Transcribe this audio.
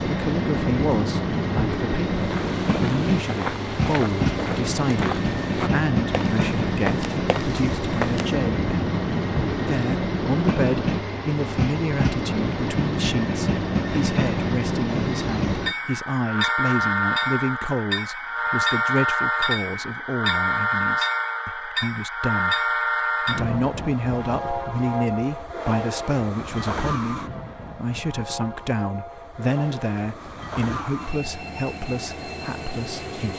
The calligraphy was, like the paper, unusually bold, decided, and, I should have guessed, produced by a J pen. There, on the bed, in the familiar attitude between the sheets, his head resting on his hand, his eyes blazing like living coals, was the dreadful cause of all my agonies. I was done. Had I not been held up, willy-nilly, by the spell which was upon me, I should have sunk down, then and there, in a hopeless, helpless, hapless heap.